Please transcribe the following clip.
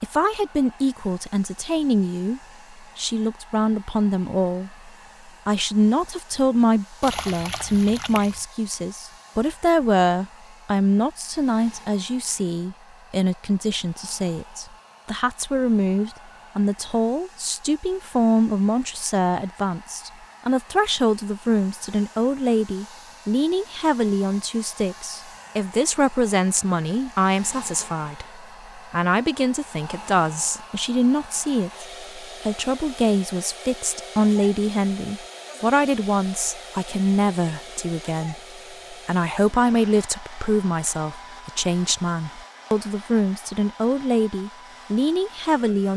If I had been equal to entertaining you," she looked round upon them all, "I should not have told my butler to make my excuses. But if there were, I am not tonight, as you see, in a condition to say it." The hats were removed, and the tall, stooping form of Montresor advanced. On the threshold of the room stood an old lady, leaning heavily on 2 sticks. "If this represents money, I am satisfied, and I begin to think it does." But she did not see it. Her troubled gaze was fixed on Lady Henry. "What I did once, I can never do again, and I hope I may live to prove myself a changed man." In the room stood an old lady, leaning heavily on